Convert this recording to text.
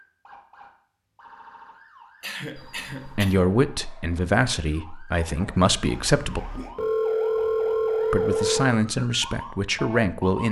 And your wit and vivacity, I think, must be acceptable, but with the silence and respect which her rank will